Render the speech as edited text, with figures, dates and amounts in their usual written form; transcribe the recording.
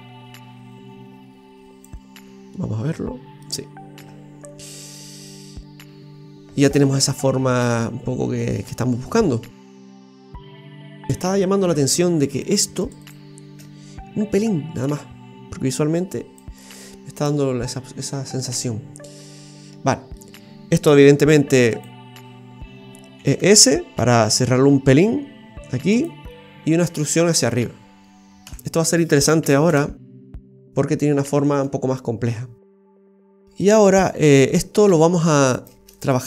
Vamos a verlo. Sí. Y ya tenemos esa forma un poco que estamos buscando. Me estaba llamando la atención de que esto, un pelín nada más, porque visualmente me está dando esa sensación. Vale, esto evidentemente es S para cerrarlo un pelín aquí y una extrusión hacia arriba. Esto va a ser interesante ahora porque tiene una forma un poco más compleja. Y ahora esto lo vamos a trabajar